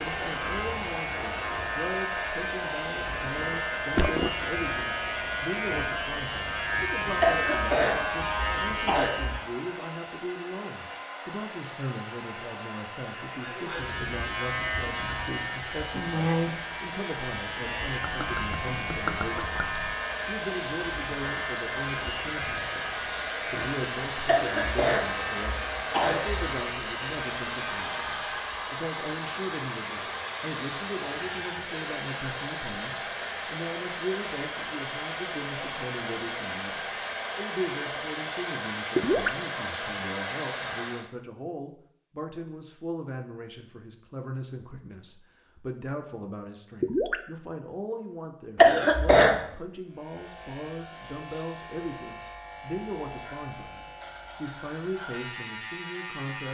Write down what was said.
Such a whole, Barton was full of admiration for his cleverness and quickness, but doubtful about his strength. You'll find all you want there. Clubs, punching balls, bars, dumbbells, everything. Then you'll want to spawn from. He finally faced in the senior contract